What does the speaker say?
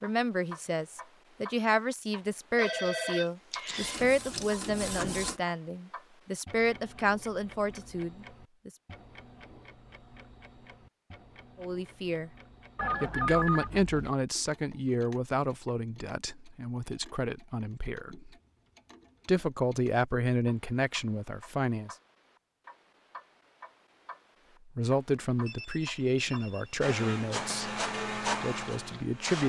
Remember, he says, that you have received the spiritual seal, the spirit of wisdom and understanding, the spirit of counsel and fortitude, the holy fear. Yet the government entered on its second year without a floating debt and with its credit unimpaired. Difficulty apprehended in connection with our finance resulted from the depreciation of our treasury notes, which was to be attributed